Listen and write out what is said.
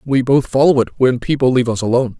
We both follow it when people leave us alone.